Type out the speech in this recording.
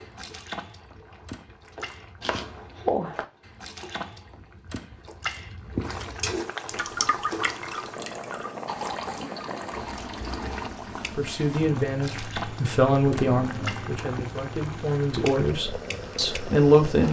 Oh. Pursue the advantage and fell in with the army, which had neglected Bormann's orders, and Lothian